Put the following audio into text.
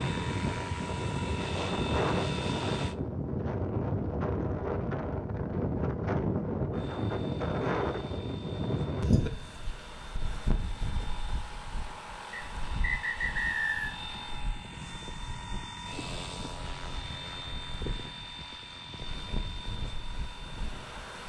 (no speech)